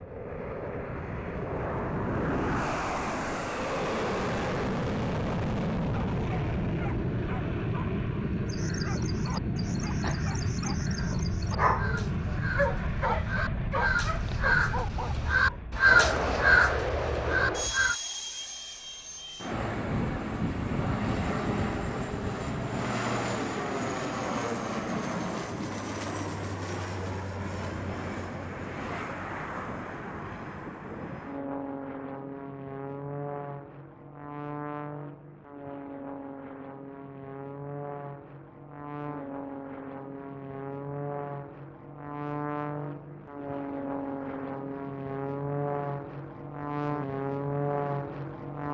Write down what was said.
(no speech)